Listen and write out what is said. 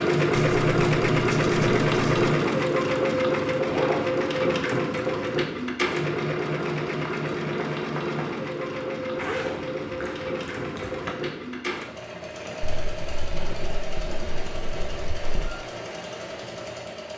(no speech)